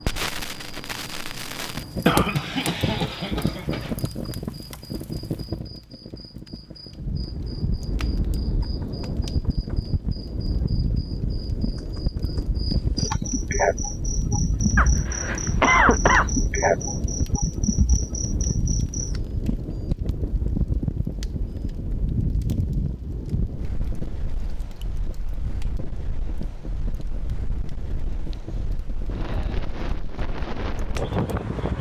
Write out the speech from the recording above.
(no speech)